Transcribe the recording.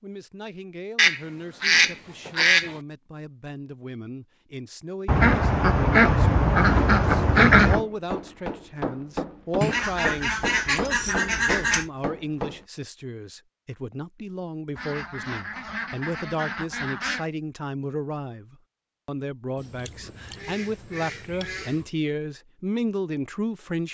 When Miss Nightingale and her nurses kept ashore, they were met by a band of women in snowy uniform, all with outstretched hands, all crying, "Welcome, welcome, our English sisters!" It would not be long before it was night, and with the darkness an exciting time would arrive. On their broad backs, and with laughter and tears, mingled in true French